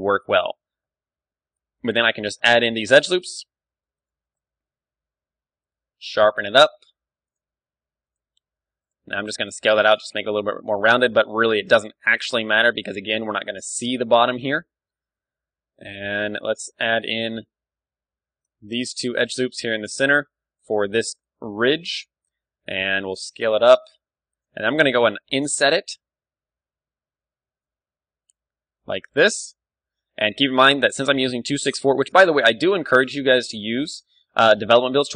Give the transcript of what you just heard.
work well. But then I can just add in these edge loops, sharpen it up. Now I'm just going to scale that out, just make it a little bit more rounded, but really it doesn't actually matter because again, we're not going to see the bottom here. And let's add in these 2 edge loops here in the center for this ridge, and we'll scale it up. And I'm going to go and inset it like this. And keep in mind that since I'm using 264, which by the way, I do encourage you guys to use development builds